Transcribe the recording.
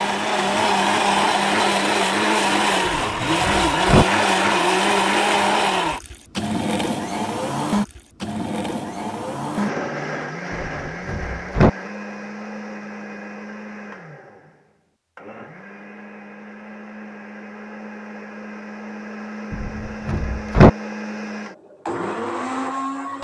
(no speech)